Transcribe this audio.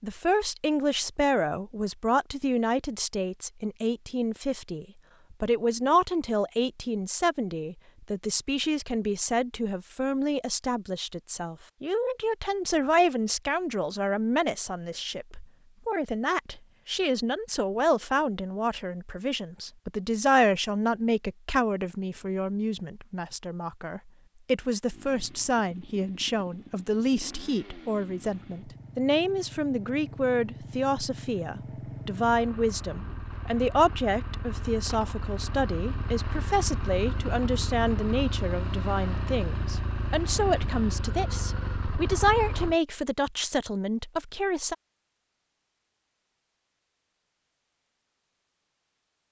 The first English sparrow was brought to the United States in 1850, but it was not until 1870 that the species can be said to have firmly established itself. "You and your 10 surviving scoundrels are a menace on this ship. More than that, she is none so well found in water and provisions. But the desire shall not make a coward of me for your amusement, Master Mocker." It was the first sign he had shown of the least heat or resentment. The name is from the Greek word theosophia, divine wisdom, and the object of theosophical study is professedly to understand the nature of divine things. And so it comes to this. We desire to make for the Dutch settlement of Curacao.